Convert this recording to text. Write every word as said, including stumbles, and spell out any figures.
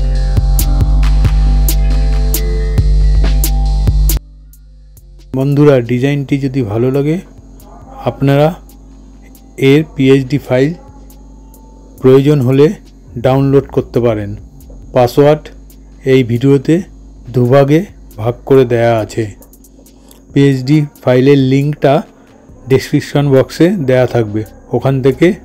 বন্ধুরা, ডিজাইনটি যদি ভালো লাগে আপনারা এর পিএইচডি ফাইল প্রয়োজন হলে ডাউনলোড করতে পারেন। পাসওয়ার্ড এই ভিডিওতে দুভাগে ভাগ করে দেয়া আছে। পিএইচডি ফাইলের লিঙ্কটা ডেসক্রিপশন বক্সে দেয়া থাকবে, ওখান থেকে